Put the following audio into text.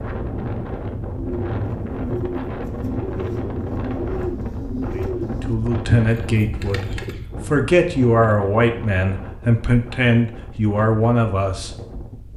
To Lieutenant Gatewood. Forget you are a white man and pretend you are one of us.